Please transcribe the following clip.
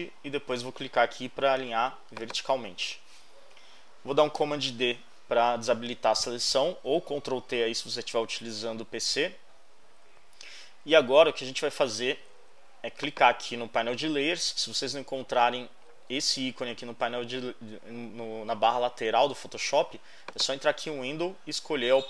e depois vou clicar aqui para alinhar verticalmente. Vou dar um Command D para desabilitar a seleção, ou Ctrl T aí se você estiver utilizando o PC. E agora o que a gente vai fazer é clicar aqui no painel de Layers. Se vocês não encontrarem esse ícone aqui no painel na barra lateral do Photoshop, é só entrar aqui em Window e escolher a opção